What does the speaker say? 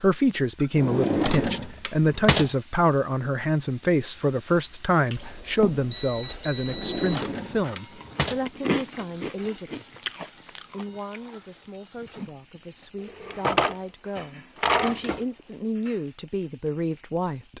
Her features became a little pinched, and the touches of powder on her handsome face for the first time showed themselves as an extrinsic film. The letters were signed Elizabeth. In one was a small photograph of a sweet, dark-eyed girl, whom she instantly knew to be the bereaved wife.